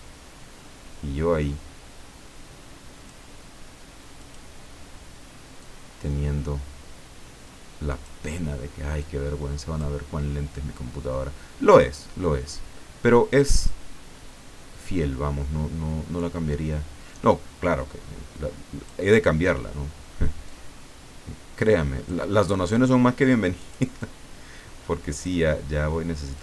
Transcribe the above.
Y yo ahí, teniendo la pena de que, ay, qué vergüenza, van a ver cuán lenta es mi computadora. Lo es, pero es fiel, vamos, no la cambiaría. No, claro que he de cambiarla, ¿no? Créame, las donaciones son más que bienvenidas, porque sí, ya voy necesitando